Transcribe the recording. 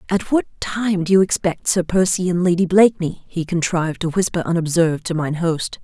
"At what time do you expect Sir Percy and Lady Blakeney?" he contrived to whisper unobserved to mine host.